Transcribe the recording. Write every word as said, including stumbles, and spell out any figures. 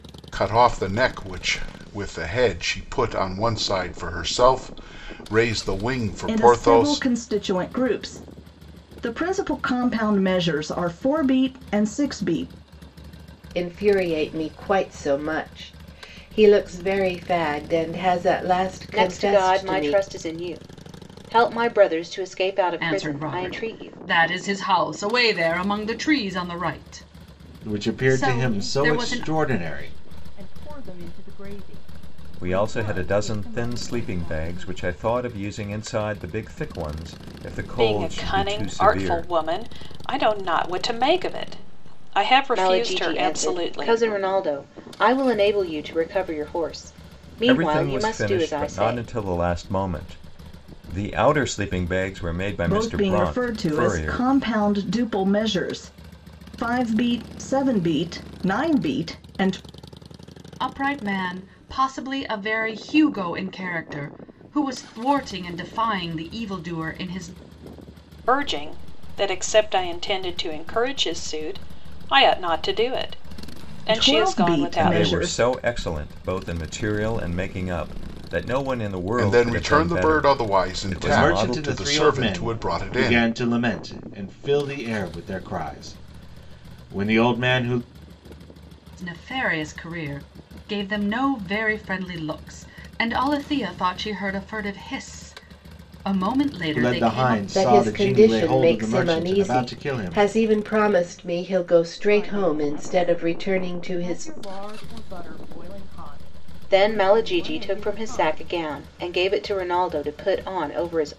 cut off the neck, which with the head she put on one side for herself, raised the wing for Porthos. In several constituent groups. The principal compound measures are four beat and six beat. Infuriate me quite so much. He looks very fagged and has at last confessed to me. Next to God, my trust is in you. Help my brothers to escape out of prison, Robert. I entreat you. That is his house, away there among the trees on the right. Which appeared so, to him so extraordinary. And pour them into the gravy. We also had a dozen thin sleeping bags, which I thought of using inside the big thick ones, if the cold should be too severe. Being a cunning, artful woman, I know not what to make of it. I have refused her absolutely. Cousin Ronaldo, I will enable you to recover your horse. Meanwhile, Everything you must finished, do as I but say. Not until the last moment. The outer sleeping bags were made by Both Mister being Bronk, referred to Furrier. As compound duple measures. Five beat, seven beat, nine beat, and... Upright man, possibly a very Hugo in character, who was thwarting and defying the evildoer in his... Urging that except I intended to encourage his suit, I ought not to do it. And she has gone without measures. They were so excellent, both in material and making up, that no one in the world... And then returned the bird otherwise intact to the servant who had brought it in. Began to lament and fill the air with their cries. When the old man who... nefarious career gave them no very friendly looks, and Alethea thought she heard a furtive hiss. A moment later they came up that his condition makes him uneasy, has even promised me he'll go straight home instead of returning to his... Then Malagigi took from his sack a gown, and gave it to Ronaldo to put on over his